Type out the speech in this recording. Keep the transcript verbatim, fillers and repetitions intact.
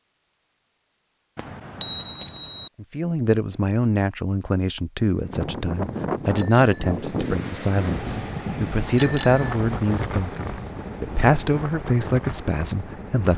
and feeling that it was my own natural inclination too, at such a time, I did not attempt to break the silence. We proceeded without a word being spoken. It passed over her face like a spasm, and left